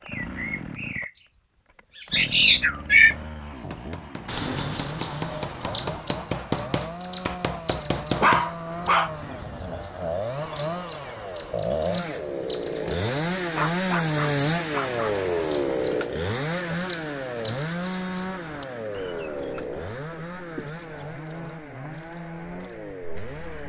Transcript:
(no speech)